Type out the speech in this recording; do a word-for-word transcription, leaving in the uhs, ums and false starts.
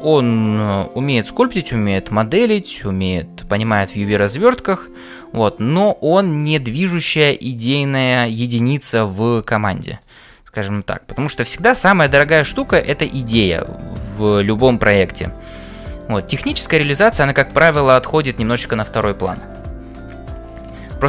Он умеет скульптить, умеет моделить, умеет, понимает в ю ви-развертках, вот, но он не движущая идейная единица в команде, скажем так. Потому что всегда самая дорогая штука — это идея в любом проекте. Вот, техническая реализация, она, как правило, отходит немножечко на второй план.